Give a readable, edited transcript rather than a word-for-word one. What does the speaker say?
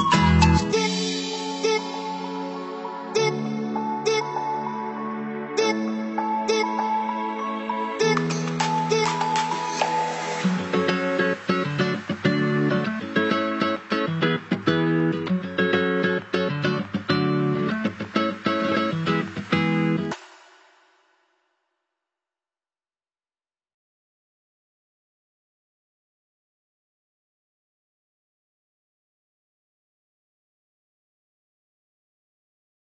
(no speech)